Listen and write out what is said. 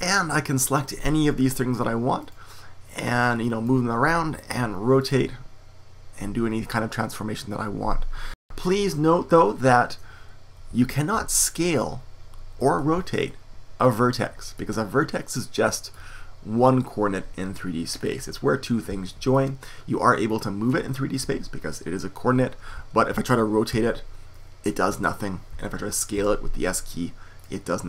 and I can select any of these things that I want and move them around and rotate and do any kind of transformation that I want. Please note though that you cannot scale or rotate a vertex, because a vertex is just one coordinate in 3D space. It's where two things join. You are able to move it in 3D space because it is a coordinate, but if I try to rotate it, it does nothing, and if I try to scale it with the S key, it does nothing.